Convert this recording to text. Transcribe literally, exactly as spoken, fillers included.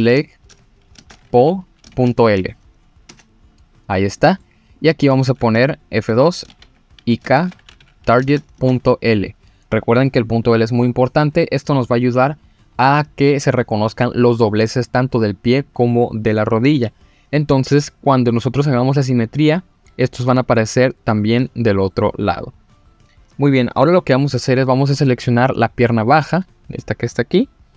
legpol.l. Ahí está. Y aquí vamos a poner F dos y K target.l. Recuerden que el punto L es muy importante. Esto nos va a ayudar a que se reconozcan los dobleces tanto del pie como de la rodilla. Entonces, cuando nosotros hagamos la simetría, estos van a aparecer también del otro lado. Muy bien, ahora lo que vamos a hacer es vamos a seleccionar la pierna baja, esta que está aquí,